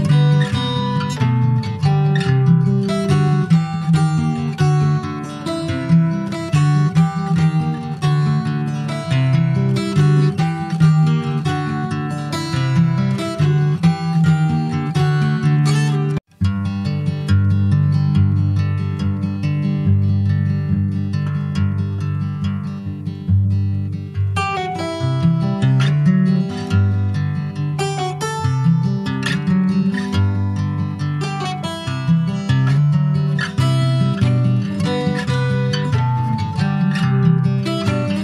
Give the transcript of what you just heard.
(no speech)